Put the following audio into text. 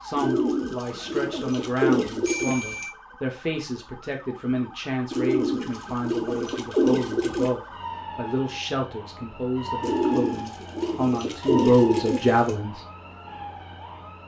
Some lie stretched on the ground in slumber, their faces protected from any chance rays which may find their way through the foliage above by little shelters composed of their clothing hung on 2 rows of javelins.